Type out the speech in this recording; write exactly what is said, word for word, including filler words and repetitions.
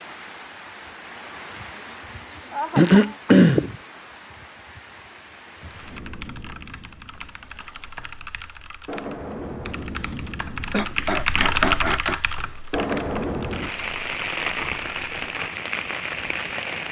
(no speech)